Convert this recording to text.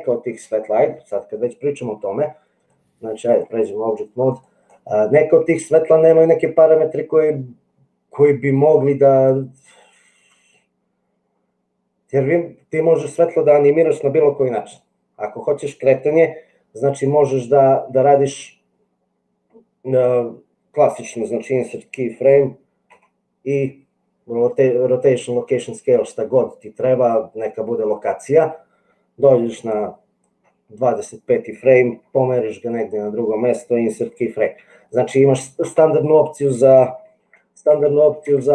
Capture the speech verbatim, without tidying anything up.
Od tih svetla, sad kad već pričamo o tome, znači ajde pređemo object mode, neka od tih svetla nemaju neke parametre koji, koji bi mogli da, jer vi, ti možeš svetlo da animiraš na bilo koji način. Ako hoćeš kretanje, znači možeš da, da radiš uh, klasično, znači insert keyframe i rotation, location scale, šta god ti treba, neka bude lokacija, dođeš na dvadeset peti frame, pomeriš ga negde na drugo mesto, insert keyframe. Znači imaš standardnu opciju za standardnu opciju za